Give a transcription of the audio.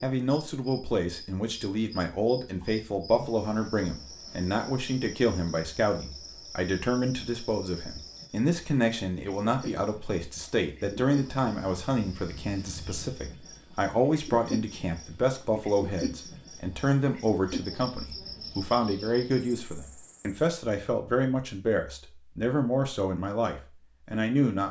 Having no suitable place in which to leave my old and faithful buffalo hunter Brigham, and not wishing to kill him by scouting, I determined to dispose of him. In this connection it will not be out of place to state that during the time I was hunting for the Kansas Pacific, I always brought into camp the best buffalo heads, and turned them over to the company, who found a very good use for them. I confess that I felt very much embarrassed, never more so in my life, and I knew not